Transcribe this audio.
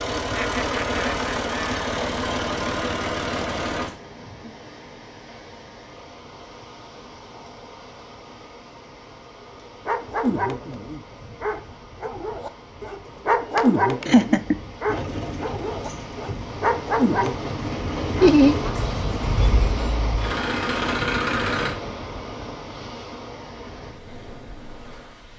(no speech)